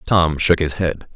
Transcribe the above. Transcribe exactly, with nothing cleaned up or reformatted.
Tom shook his head.